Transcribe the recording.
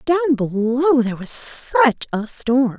Down below there was such a storm.